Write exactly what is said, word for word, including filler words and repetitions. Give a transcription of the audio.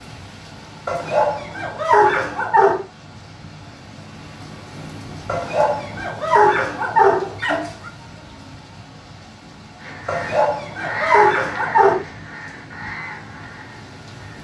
(no speech)